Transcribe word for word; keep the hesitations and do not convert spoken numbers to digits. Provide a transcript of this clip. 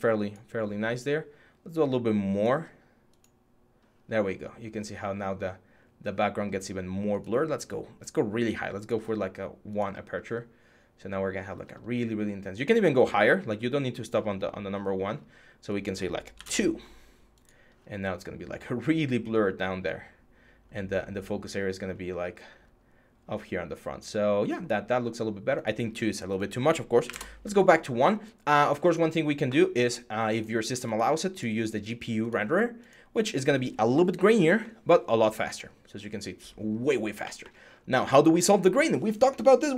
fairly, fairly nice there. Let's do a little bit more. There we go. You can see how now the, the background gets even more blurred. Let's go. Let's go really high. Let's go for like a one aperture. So now we're gonna have like a really, really intense. You can even go higher. Like you don't need to stop on the on the number one. So we can say like two. And now it's gonna be like really blurred down there. And the and the focus area is gonna be like up here on the front. So yeah, that, that looks a little bit better. I think two is a little bit too much, of course. Let's go back to one. Uh, of course, one thing we can do is, uh, if your system allows it, to use the G P U renderer, which is going to be a little bit grainier, but a lot faster. So as you can see, it's way, way faster. Now, how do we solve the grain? We've talked about this.